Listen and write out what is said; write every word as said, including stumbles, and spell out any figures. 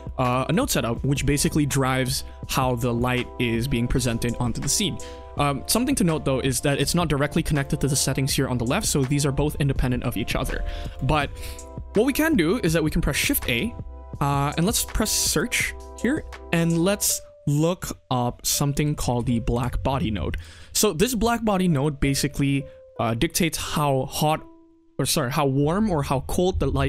uh, a node setup, which basically drives how the light is being presented onto the scene. Um, something to note though is that it's not directly connected to the settings here on the left, so these are both independent of each other. But what we can do is that we can press Shift A, uh, and let's press search here, and let's look up something called the black body node. So this black body node basically uh, dictates how hot, or sorry, how warm or how cold the light